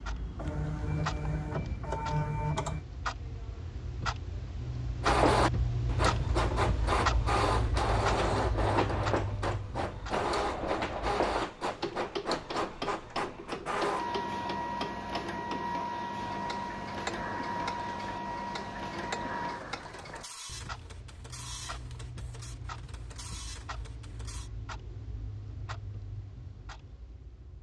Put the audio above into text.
(no speech)